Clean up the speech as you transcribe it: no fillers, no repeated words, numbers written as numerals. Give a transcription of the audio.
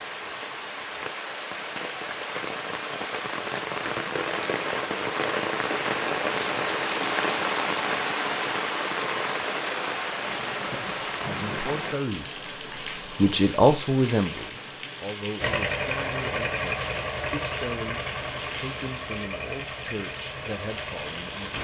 Which it also resembles, although it is stronger and closer. Good stones taken from an old church that had fallen into